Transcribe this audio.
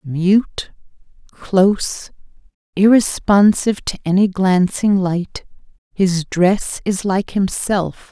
mute, close, irresponsive to any glancing light. His dress is like himself,